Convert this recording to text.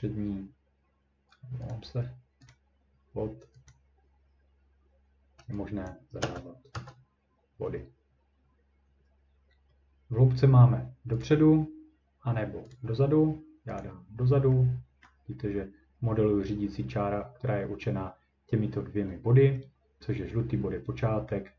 přední, mám se, vod, je možné zadávat body. V hloubce máme dopředu anebo dozadu. Já dám dozadu. Víte, že modeluji řídící čára, která je určená těmito 2 body, což je žlutý bod je počátek